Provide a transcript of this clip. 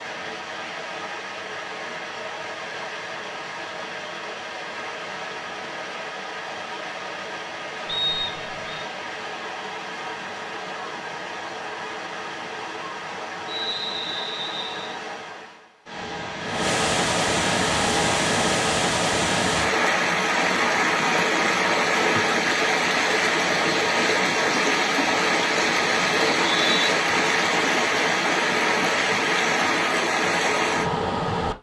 (no speech)